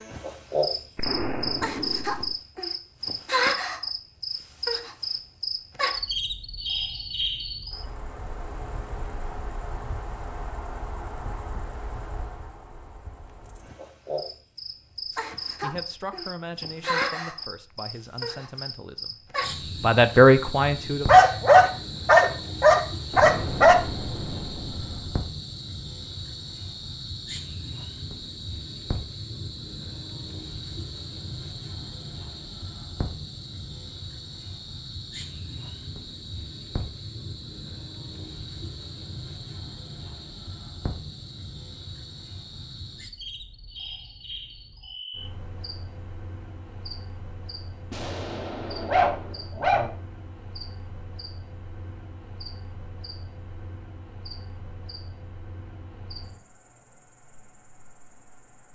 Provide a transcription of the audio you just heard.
He had struck her imagination from the first by his unsentimentalism, by that very quietude of